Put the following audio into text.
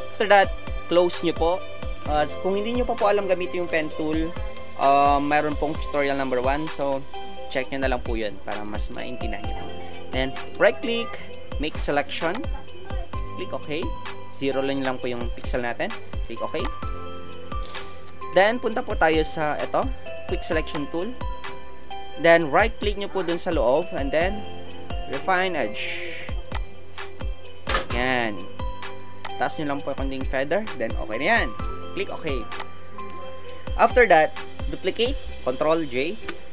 After that, close nyo po. Kung hindi nyo pa po alam gamitin yung pen tool, mayroon pong tutorial number 1. So, check nyo na lang po yun para mas maintindihan nyo. Then, right click, make selection. Click OK. 0 lang po yung pixel natin. Click OK. Then, punta po tayo sa ito, quick selection tool. Then, right click nyo po dun sa loob. And then, refine edge. Yan. Taas nyo lang po yung konting feather. Then, okay na yan. Click OK. After that, duplicate, Ctrl J.